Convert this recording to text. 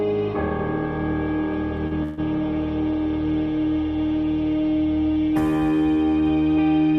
(no speech)